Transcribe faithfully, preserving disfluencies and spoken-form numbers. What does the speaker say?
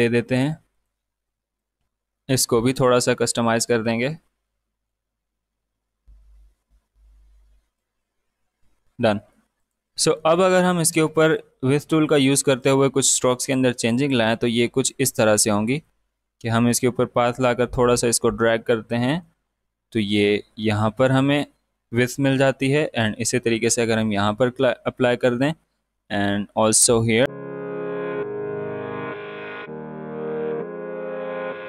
दे देते हैं। इसको भी थोड़ा सा कस्टमाइज कर देंगे। डन। सो so, अब अगर हम इसके ऊपर विथ टूल का यूज़ करते हुए कुछ स्ट्रोक्स के अंदर चेंजिंग लाएं तो ये कुछ इस तरह से होंगी कि हम इसके ऊपर पाथ लाकर थोड़ा सा इसको ड्रैग करते हैं तो ये यहाँ पर हमें विथ मिल जाती है। एंड इसी तरीके से अगर हम यहाँ पर अप्लाई कर दें एंड ऑल्सो हियर